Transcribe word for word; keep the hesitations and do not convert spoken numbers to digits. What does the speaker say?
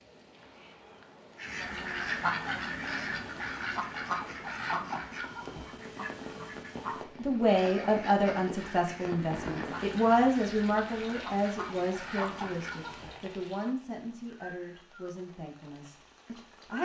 The way of other unsuccessful investments. It was as remarkable as it was characteristic that the one sentence he uttered was in thankfulness. I